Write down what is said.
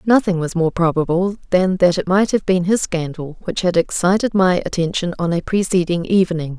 Nothing was more probable than that it might have been his scandal which had excited my attention on a preceding evening.